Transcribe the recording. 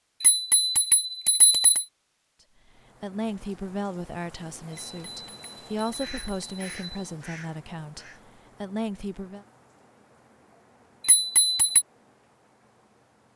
At length he prevailed with Aretas in his suit. He also proposed to make him presents on that account. At length he prevailed.